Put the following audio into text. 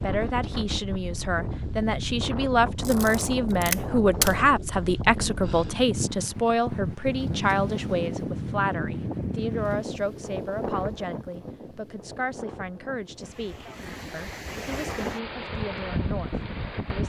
Better that he should amuse her than that she should be left to the mercy of men who would perhaps have the execrable taste to spoil her pretty childish ways with flattery. Theodora stroked Saber apologetically, but could scarcely find courage to speak. He was thinking of Theodora North. It was